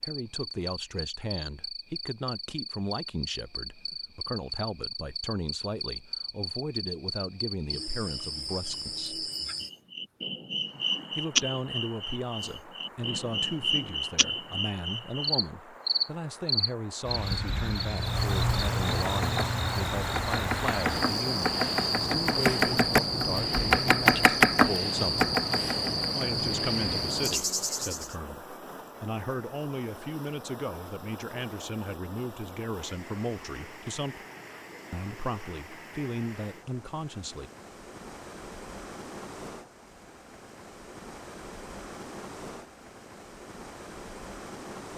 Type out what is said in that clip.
Harry took the outstretched hand. He could not keep from liking Shepherd, but Colonel Talbot, by turning slightly, avoided it without giving the appearance of brusqueness. He looked down into a piazza, and he saw two figures there, a man and a woman. The last thing Harry saw as he turned back towards Madame Malone was that defiant flag of the Union, still waving above the dark and mass, full summer. "I have just come into the city," said the colonel, "and I heard only a few minutes ago that Major Anderson had removed his garrison from Moultrie to some..." And promptly, feeling that unconsciously